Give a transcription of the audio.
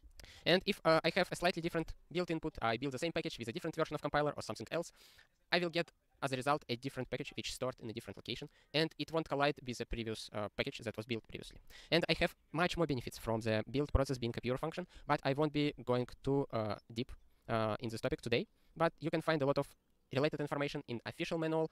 And if I have a slightly different build input, I build the same package with a different version of compiler or something else, I will get, as a result, a different package which is stored in a different location, and it won't collide with the previous package that was built previously. And I have much more benefits from the build process being a pure function, but I won't be going too deep in this topic today. But you can find a lot of related information in official manual